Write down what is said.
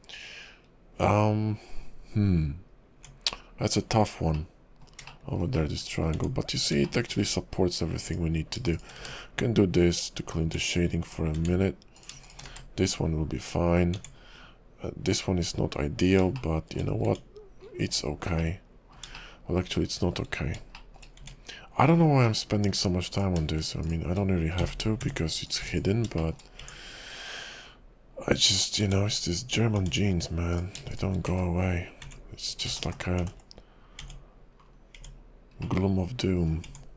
That's a tough one. Over there, this triangle. But you see, it actually supports everything we need to do. Can do this to clean the shading for a minute. This one will be fine. This one is not ideal, but you know what? It's okay. Well, actually, it's not okay. I don't know why I'm spending so much time on this. I mean, I don't really have to because it's hidden, but I just, you know, it's these German genes, man. They don't go away. It's just like a gloom of doom.